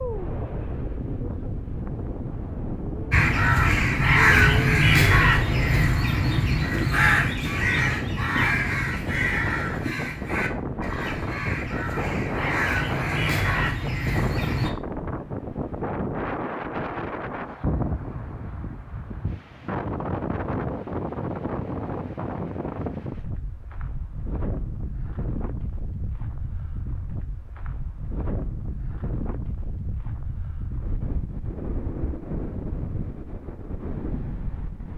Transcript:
(no speech)